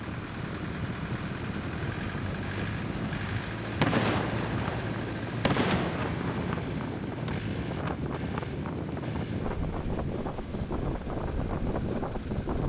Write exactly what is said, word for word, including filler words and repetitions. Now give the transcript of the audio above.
(no speech)